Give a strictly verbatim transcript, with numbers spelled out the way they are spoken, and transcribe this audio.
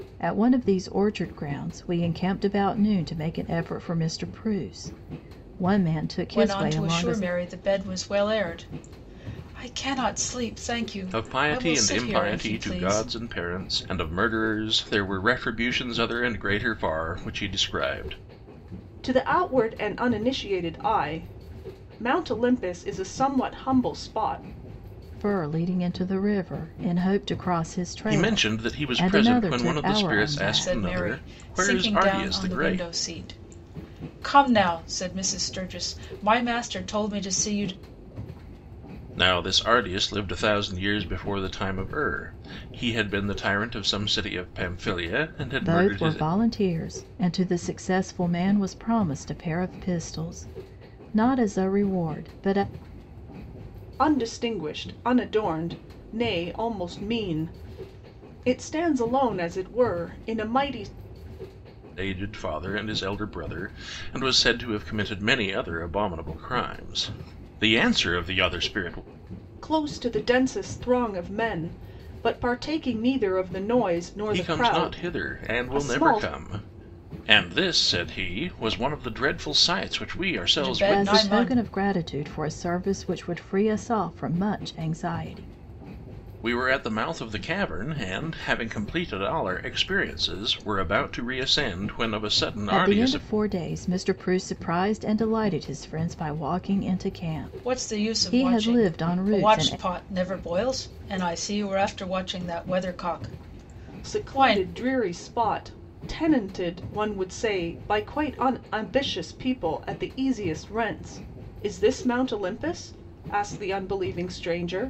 At one of these orchard grounds we encamped about noon to make an effort for Mister Preuss. One man took his way along. Went on to assure Mary the bed was well aired. I cannot sleep, thank you. Of piety and impiety to gods and parents, and of murderers, there were retributions other and greater far, which he described. To the outward and uninitiated eye, Mount Olympus is a somewhat humble spot. Fur leading into the river, in hope to cross his trail. He mentioned that he was present when one of the spirits asked another, "Where is Ardius the Great?" "Come now," said Missus Sturgis, "my master told me to see you." Now this Ardius lived a thousand years before the time of Ur. He had been the tyrant of some city of Pamphylia, and had murdered his... Both were volunteers, and to the successful man was promised a pair of pistols, not as a reward, but a... undistinguished, unadorned, nay, almost mean. It stands alone, as it were, in a mighty... aged father and his elder brother, and was said to have committed many other abominable crimes. The answer of the other spirit, close to the densest throng of men, but partaking neither of the noise nor the crowd. He comes not hither, and will never come. And this, said he, was one of the dreadful sights which we ourselves witnessed. As a token of gratitude for a service which would free us all from much anxiety. We were at the mouth of the cavern, and, having completed all our experiences, were about to reascend, when of a sudden At the end of four days, Mister Preuss surprised and delighted his friends by walking into camp. What's the use of he watching? He had lived on roots. A watch and pot never boils, and I see you were after watching that weathercock. Secluded, dreary spot, tenanted, one would say, by quite unambitious people at the easiest rents. Is this Mount Olympus? Asked the unbelieving stranger.